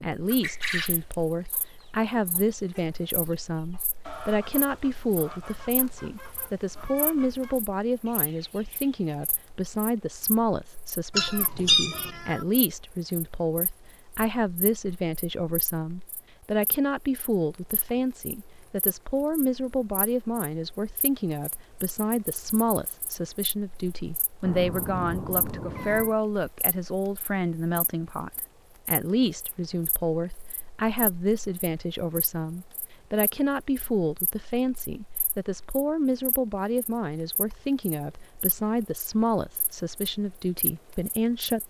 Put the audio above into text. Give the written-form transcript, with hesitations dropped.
At least, resumed Polwarth, I have this advantage over some, that I cannot be fooled with the fancy that this poor miserable body of mine is worth thinking of beside the smallest suspicion of duty. At least, resumed Polwarth, I have this advantage over some, that I cannot be fooled with the fancy that this poor miserable body of mine is worth thinking of beside the smallest suspicion of duty. When they were gone, Gluck took a farewell look at his old friend in the melting pot. At least, resumed Polwarth, I have this advantage over some, that I cannot be fooled with the fancy that this poor miserable body of mine is worth thinking of beside the smallest suspicion of duty. But Anne shut